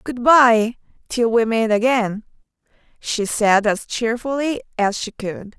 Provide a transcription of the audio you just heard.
"Goodbye, till we meet again," she said as cheerfully as she could.